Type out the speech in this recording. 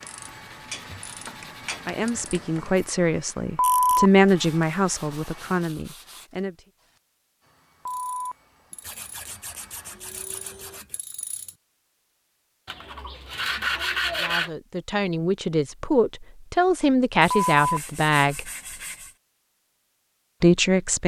I am speaking quite seriously to managing my household with economy and obtain. Rather, the tone in which it is put tells him the cat is out of the bag. Nature expands.